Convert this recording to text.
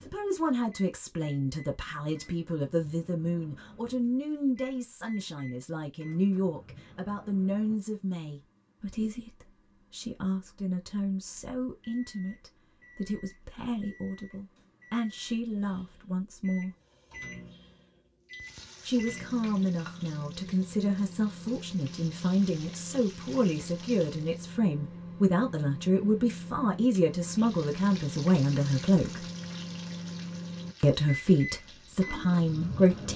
Suppose one had to explain to the pallid people of the thither moon what a noonday sunshine is like in New York about the nones of May. "What is it?" she asked in a tone so intimate that it was barely audible, and she laughed once more. She was calm enough now to consider herself fortunate in finding it so poorly secured in its frame. Without the latter, it would be far easier to smuggle the campus away under her cloak. At her feet, supine, grotesque